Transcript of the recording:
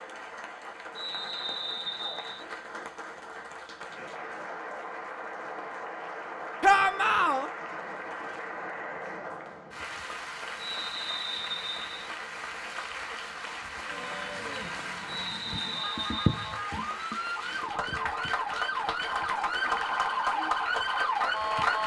Come on!